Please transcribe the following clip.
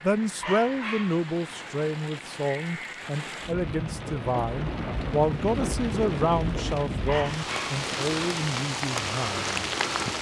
Then swell the noble strain with song and elegance divine, while goddesses around shall throng and all music high.